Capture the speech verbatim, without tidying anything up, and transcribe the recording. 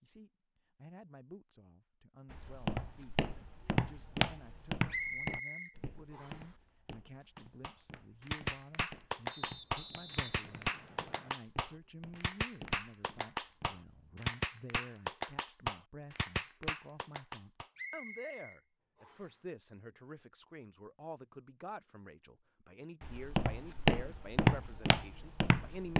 You see, I had had my boots off to unswell my feet. Just then I took one of them to put it on, and I catched a glimpse of the heel bottom, and it just took my breath away. I might search him a year and never thought. Well, right there I catched my breath and broke off my thought. Down there! At first this and her terrific screams were all that could be got from Rachel. By any tears, by any prayers, by any representations, by any